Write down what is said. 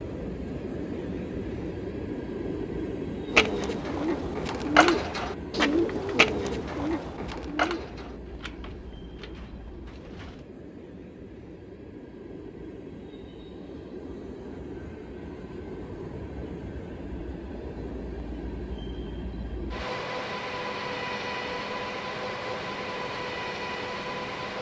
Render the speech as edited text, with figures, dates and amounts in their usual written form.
(no speech)